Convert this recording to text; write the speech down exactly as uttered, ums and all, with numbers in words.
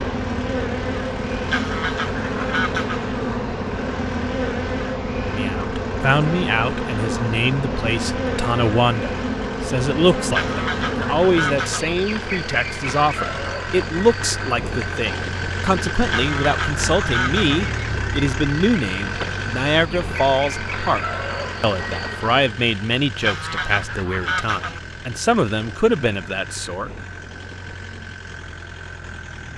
Found me out and has named the place Tonawanda. Says it looks like them. And always that same pretext is offered. It looks like the thing. Consequently, without consulting me, it has been new named Niagara Falls Park. Tell it that, for I have made many jokes to pass the weary time, and some of them could have been of that sort.